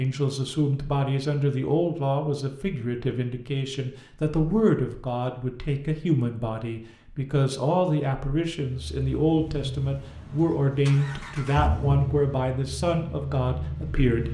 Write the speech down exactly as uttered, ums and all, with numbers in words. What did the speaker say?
Angels assumed bodies under the old law was a figurative indication that the Word of God would take a human body, because all the apparitions in the Old Testament were ordained to that one whereby the Son of God appeared